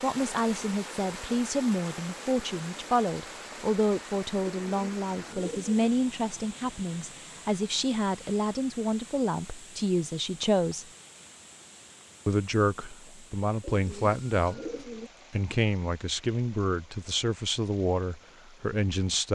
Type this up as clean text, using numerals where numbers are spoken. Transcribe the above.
What Miss Allison had said pleased him more than the fortune which followed, although it foretold a long life full of as many interesting happenings as if she had Aladdin's wonderful lamp to use as she chose. With a jerk, the monoplane flattened out and came like a skimming bird to the surface of the water. Her engines stopped.